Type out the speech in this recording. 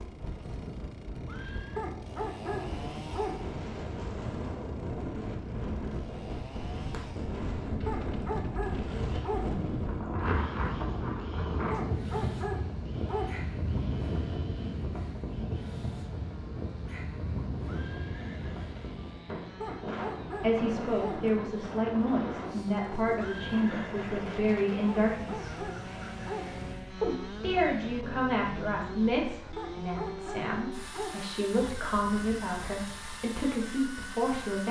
As he spoke, there was a slight noise in that part of the chamber which was buried in darkness. "Who dared you come after us, miss?" demanded Sam, as she looked calmly about her and took a seat before she was